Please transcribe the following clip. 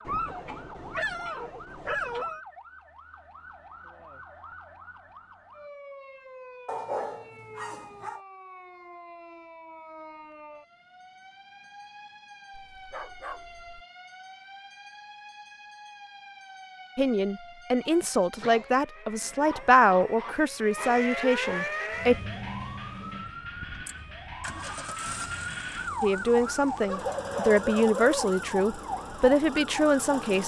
Opinion, an insult like that of a slight bow or cursory salutation, a of doing something, whether it be universally true, but if it be true in some case,